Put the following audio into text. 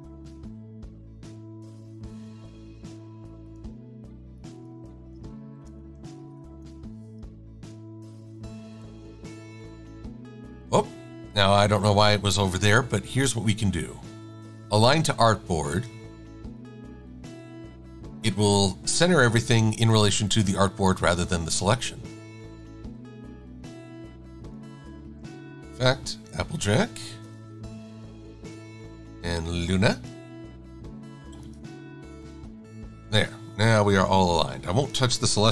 Oh, now I don't know why it was over there, but here's what we can do. Align to artboard. It will center everything in relation to the artboard rather than the selection. In fact, Applejack and Luna. There. Now we are all aligned. I won't touch the celestial